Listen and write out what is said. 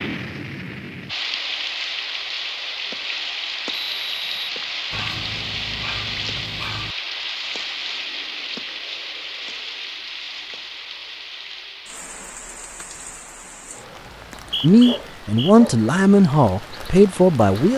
Me and one to Lyman Hall, paid for by Will